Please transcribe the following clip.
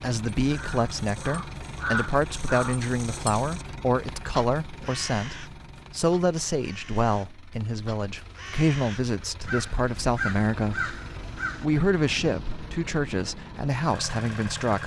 as the bee collects nectar and departs without injuring the flower, or its color or scent, so let a sage dwell in his village. Occasional visits to this part of South America. We heard of a ship, 2 churches, and a house having been struck.